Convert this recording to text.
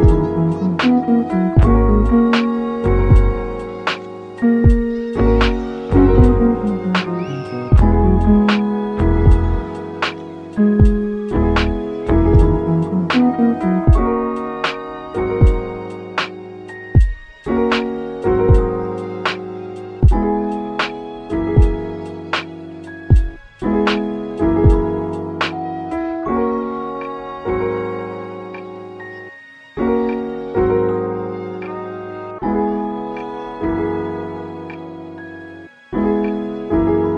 (no speech)